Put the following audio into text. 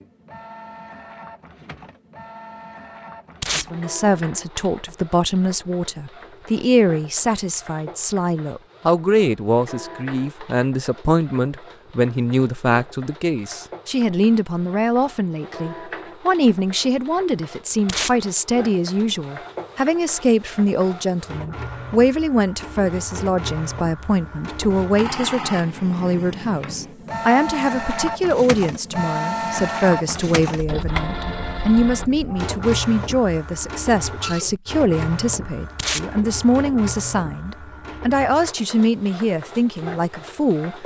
When the servants had talked of the bottomless water, the eerie, satisfied, sly look. How great was his grief and disappointment when he knew the facts of the case. She had leaned upon the rail often lately. One evening she had wondered if it seemed quite as steady as usual. Having escaped from the old gentleman, Waverley went to Fergus's lodgings by appointment to await his return from Holyrood House. "I am to have a particular audience tomorrow," said Fergus to Waverley overnight, "and you must meet me to wish me joy of the success which I securely anticipate. And this morning was assigned, and I asked you to meet me here, thinking, like a fool,